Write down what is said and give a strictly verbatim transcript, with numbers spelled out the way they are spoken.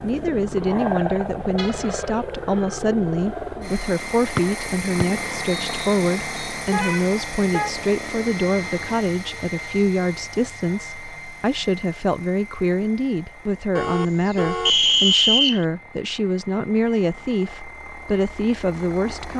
Neither is it any wonder that when Missy stopped almost suddenly, with her forefeet and her neck stretched forward, and her nose pointed straight for the door of the cottage at a few yards' distance, I should have felt very queer indeed with her on the matter, and shown her that she was not merely a thief, but a thief of the worst kind.